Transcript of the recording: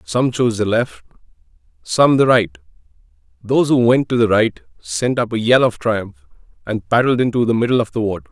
Some chose the left, some the right. Those who went to the right sent up a yell of triumph and paddled into the middle of the ward.